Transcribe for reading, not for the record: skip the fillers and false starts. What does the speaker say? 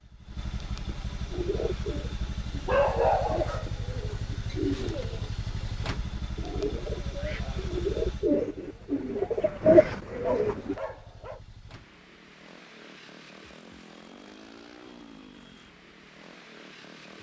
(no speech)